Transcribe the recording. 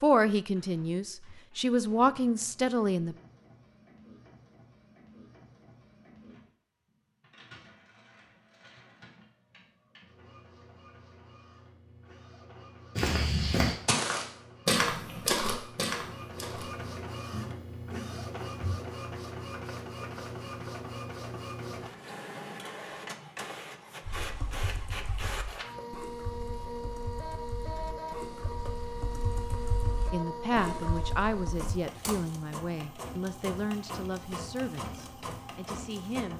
For, he continues, she was walking steadily in the... in the path in which I was as yet feeling my way, unless they learned to love his servants, and to see him